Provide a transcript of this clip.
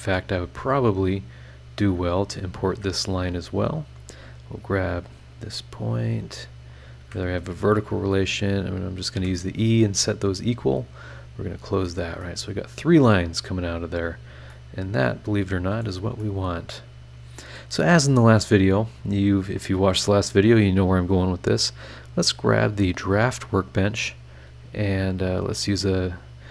In fact, I would probably do well to import this line as well. We'll grab this point. There I have a vertical relation, and I'm just going to use the E and set those equal. We're going to close that, right? So we got 3 lines coming out of there, and that, believe it or not, is what we want. So as in the last video, if you watched the last video, you know where I'm going with this. Let's grab the draft workbench, and let's use a